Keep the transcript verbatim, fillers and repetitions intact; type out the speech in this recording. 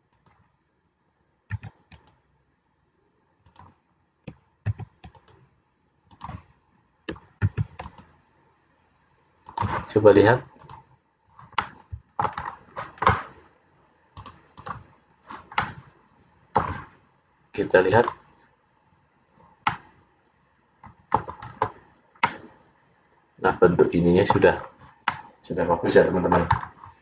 Coba lihat. Kita lihat. Nah, bentuk ininya sudah sudah bagus ya teman-teman.